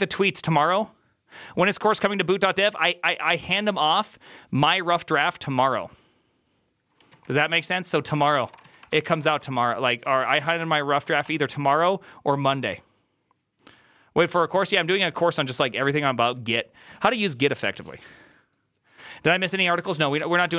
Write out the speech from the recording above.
the tweets tomorrow. When is course coming to boot.dev? I hand them off my rough draft tomorrow. Does that make sense? So tomorrow. It comes out tomorrow. Like, or I hand in my rough draft either tomorrow or Monday. Wait for a course? Yeah, I'm doing a course on just like everything about Git. How to use Git effectively. Did I miss any articles? No, we're not doing